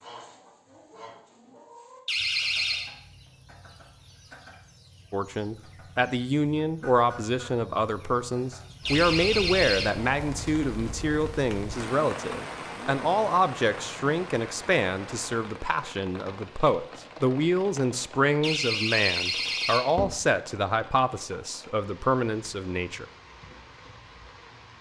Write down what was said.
Fortune. At the union or opposition of other persons, we are made aware that magnitude of material things is relative, and all objects shrink and expand to serve the passion of the poet. The wheels and springs of man are all set to the hypothesis of the permanence of nature.